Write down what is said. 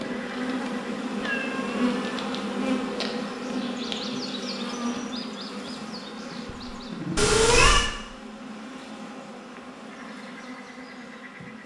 (no speech)